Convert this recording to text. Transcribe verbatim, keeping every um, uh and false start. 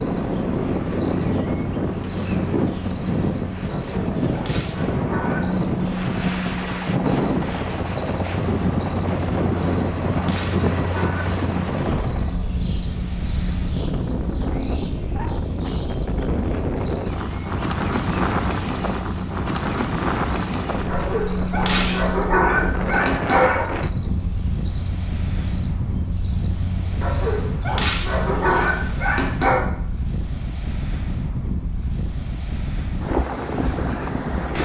(no speech)